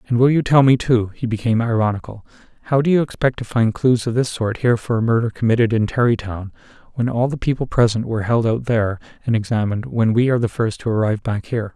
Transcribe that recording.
"And will you tell me, too," he became ironical, "how do you expect to find clues of this sort here for a murder committed in Terrytown, when all the people present were held out there and examined when we are the first to arrive back here?"